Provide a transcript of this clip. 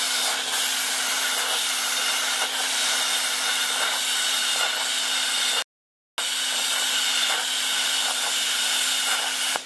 (no speech)